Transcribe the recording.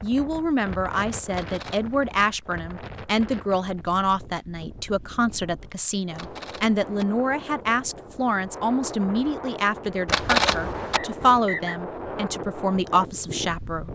You will remember I said that Edward Ashburnham and the girl had gone off that night to a concert at the casino, and that Lenora had asked Florence almost immediately after their departure to follow them and to perform the office of chaperone.